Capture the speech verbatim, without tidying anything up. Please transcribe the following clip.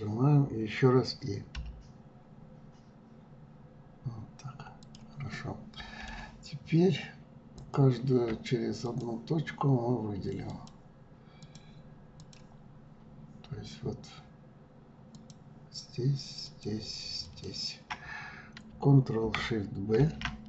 Нажимаем еще раз и вот так. Хорошо. Теперь каждую через одну точку мы выделим. То есть вот здесь, здесь, здесь. контрол шифт бэ.